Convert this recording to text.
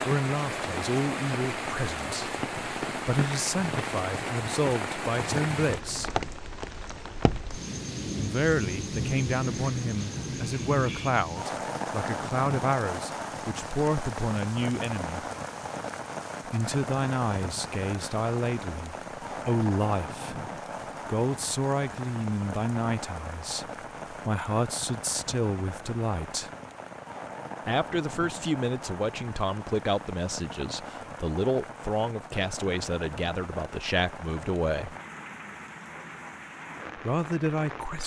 for in laughter is all evil present, but it is sanctified and absolved by its own bliss. And verily there came down upon him as it were a cloud, like a cloud of arrows, which poureth upon a new enemy. Into thine eyes gazed I lately, O life. Gold saw I gleam in thy night eyes. My heart stood still with delight. After the first few minutes of watching Tom click out the messages, the little throng of castaways that had gathered about the shack moved away. Rather did I question